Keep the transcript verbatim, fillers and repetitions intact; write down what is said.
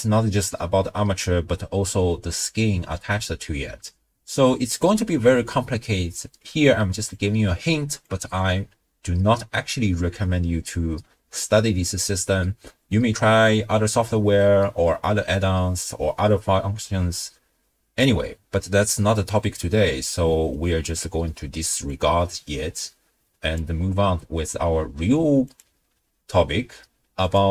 It's not just about the armature, but also the skin attached to it. So it's going to be very complicated. Here, I'm just giving you a hint, but I do not actually recommend you to study this system. You may try other software or other add-ons or other functions. Anyway, but that's not the topic today. So we are just going to disregard it and move on with our real topic about